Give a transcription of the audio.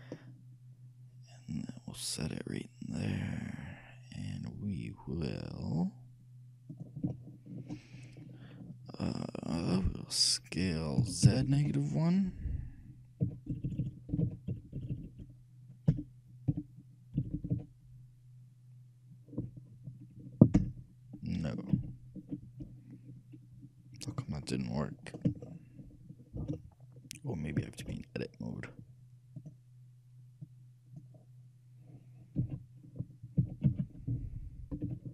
And then we'll set it right in there. And we will we'll scale Z -1. No. How come that didn't work? Or maybe I have to be in edit mode.